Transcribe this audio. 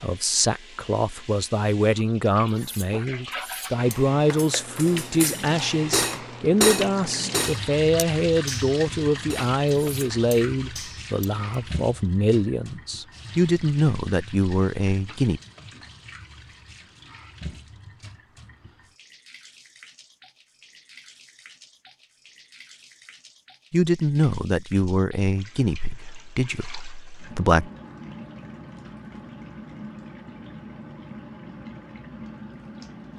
Of sackcloth was thy wedding garment made, thy bridal's fruit is ashes. In the dust the fair-haired daughter of the Isles is laid, the love of millions. You didn't know that you were a guinea. You didn't know that you were a guinea pig, did you? The black...